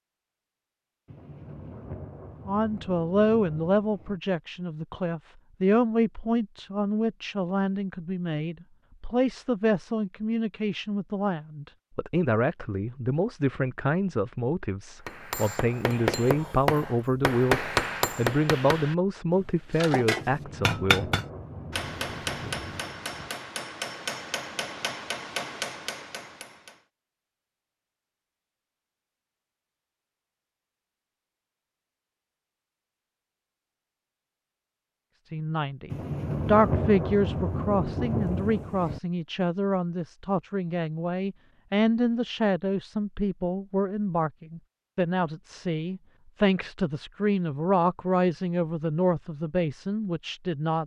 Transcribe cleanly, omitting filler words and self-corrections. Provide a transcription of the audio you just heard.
On to a low and level projection of the cliff, the only point on which a landing could be made. Place the vessel in communication with the land. But indirectly, the most different kinds of motives obtain in this way power over the will, and bring about the most multifarious acts of will. Dark figures were crossing and recrossing each other on this tottering gangway, and in the shadows some people were embarking. Then out at sea, thanks to the screen of rock rising over the north of the basin, which did not